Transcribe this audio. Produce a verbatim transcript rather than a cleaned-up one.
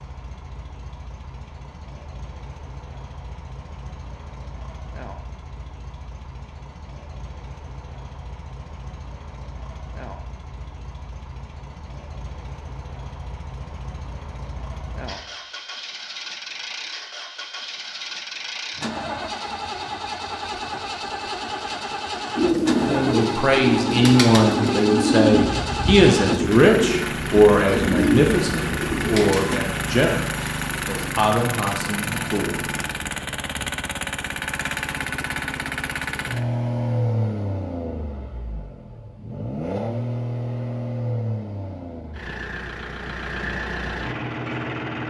Ja. Ja. Ja. They would praise anyone who they would say, he is as rich or as magnificent or as generous as Adam Hassan Khul.